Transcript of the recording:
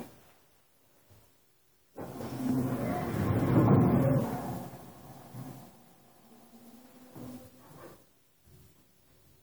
(no speech)